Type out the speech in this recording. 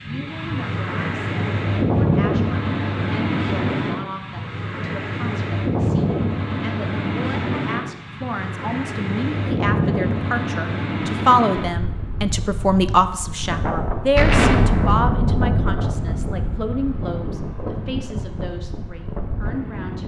You will remember Lord Ashburn and Peel had gone off that night to a concert at the casino, and that Lord had asked Florence almost immediately after their departure to follow them and to perform the office of chaperone. There seemed to bob into my consciousness like floating globes the faces of those three, turned round to